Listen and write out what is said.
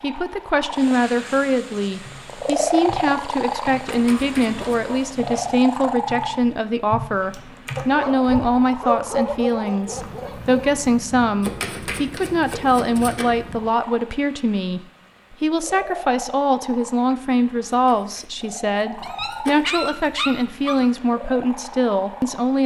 He put the question rather hurriedly. He seemed half to expect an indignant or at least a disdainful rejection of the offer. Not knowing all my thoughts and feelings, though guessing some, he could not tell in what light the lot would appear to me. "He will sacrifice all to his long-framed resolves," she said. "Natural affection and feelings more potent still, only